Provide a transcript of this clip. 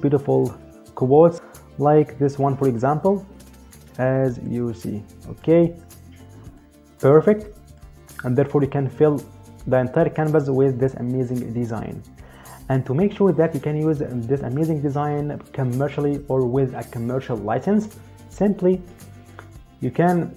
beautiful quotes like this one, for example, as you see. Okay, perfect. And therefore you can fill the entire canvas with this amazing design. And to make sure that you can use this amazing design commercially or with a commercial license, simply you can